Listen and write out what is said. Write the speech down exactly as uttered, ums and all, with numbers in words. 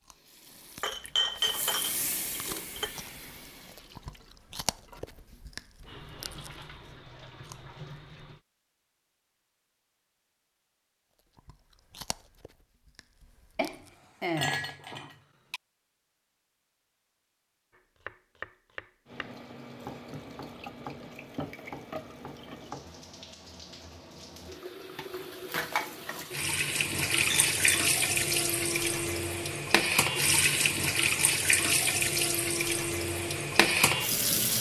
Evet.